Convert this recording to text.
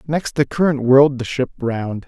Next, the current world the ship round.